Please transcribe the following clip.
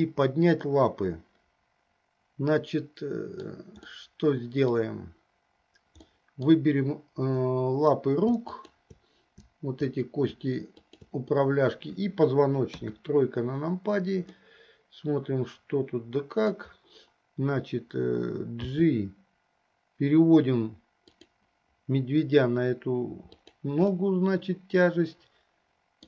и поднять лапы. Значит, что сделаем? Выберем лапы рук, вот эти кости управляшки и позвоночник. Тройка на нампаде. Смотрим, что тут да как. Значит, G. Переводим медведя на эту ногу, значит, тяжесть.